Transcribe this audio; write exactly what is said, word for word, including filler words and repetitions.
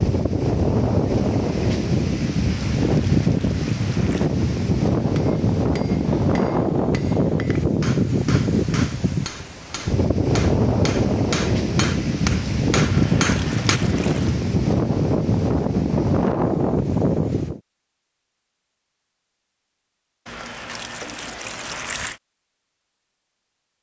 (no speech)